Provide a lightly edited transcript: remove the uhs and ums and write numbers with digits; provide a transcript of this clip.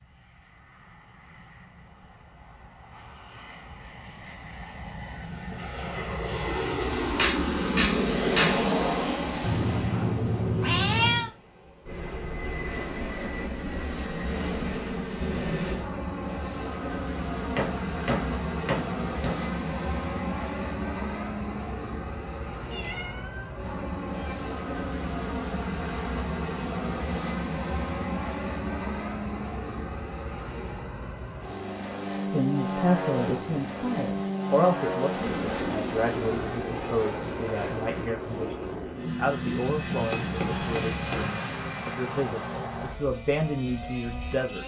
Things carefully to inspire, or else it looks as gradually decomposed into that nightmare condition, out of the overflowing illustrated stream of your physical, to abandon you to your desert